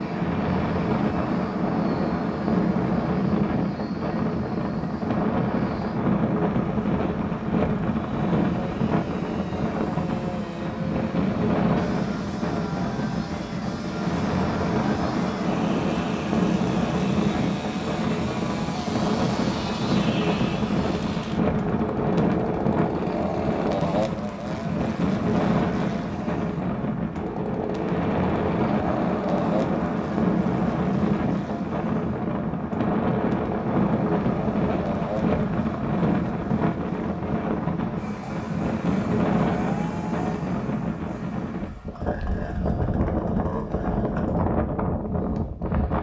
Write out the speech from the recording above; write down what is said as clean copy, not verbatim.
(no speech)